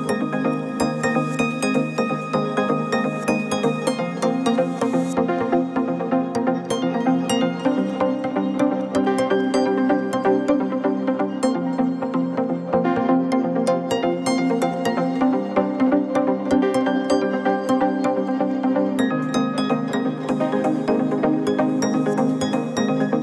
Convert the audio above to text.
(no speech)